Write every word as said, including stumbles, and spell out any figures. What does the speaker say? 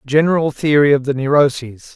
General theory of the neuroses.